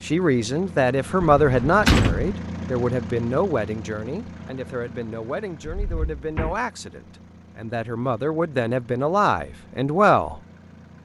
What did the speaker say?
She reasoned that if her mother had not married, there would have been no wedding journey, and if there had been no wedding journey, there would have been no accident, and that her mother would then have been alive and well.